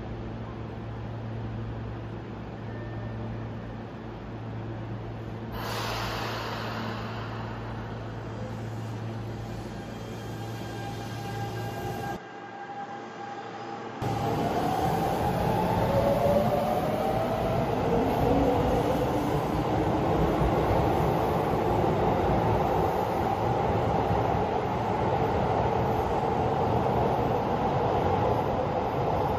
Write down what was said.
(no speech)